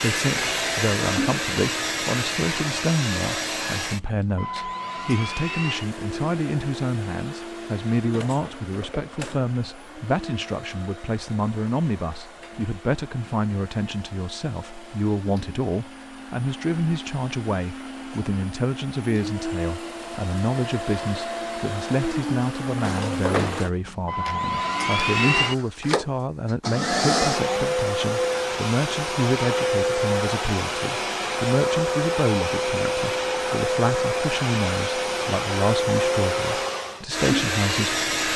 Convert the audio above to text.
They sit very uncomfortably on a sloping stone there and compare notes. He has taken the sheep entirely into his own hands, has merely remarked with a respectful firmness that instruction would place them under an omnibus. You had better confine your attention to yourself, you will want it all, and has driven his charge away with an intelligence of ears and tail and a knowledge of business that has left his lout of a man very, very far behind. After an interval of futile and at length hopeless expectation, the merchant who had educated him was appealed to. The merchant was a bow-legged character, with a flat and cushiony nose, like the last new strawberry. The station houses